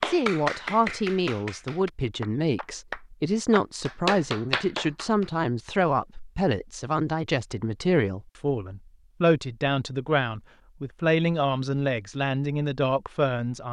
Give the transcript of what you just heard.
Seeing what hearty meals the wood pigeon makes, it is not surprising that it should sometimes throw up pellets of undigested material. Fallen, floated down to the ground, with flailing arms and legs landing in the dark ferns